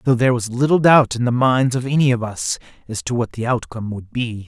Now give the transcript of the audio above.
though there was little doubt in the minds of any of us as to what the outcome would be.